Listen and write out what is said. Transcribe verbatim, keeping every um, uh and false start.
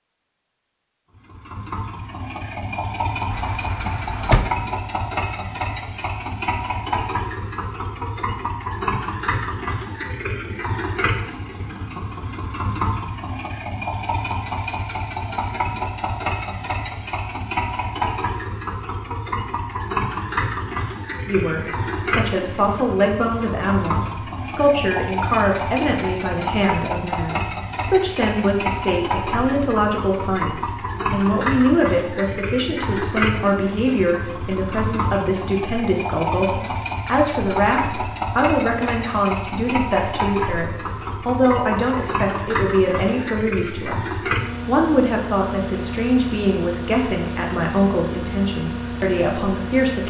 Work, such as fossil leg bones of animals, sculptured and carved evidently by the hand of man. Such then was the state of paleontological science, and what we knew of it was sufficient to explain our behavior in the presence of this stupendous Golgotha. As for the raft, I will recommend Hans to do his best to repair it, although I don't expect it will be of any further use to us. One would have thought that this strange being was guessing at my uncle's intentions, already upon the fierce occasion